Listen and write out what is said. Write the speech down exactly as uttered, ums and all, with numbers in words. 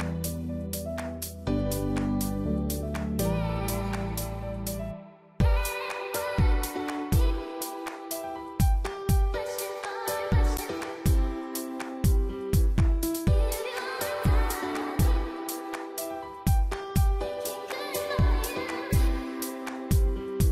(no speech)